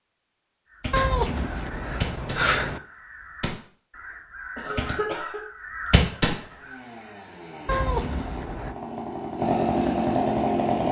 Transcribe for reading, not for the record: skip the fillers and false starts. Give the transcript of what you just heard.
(no speech)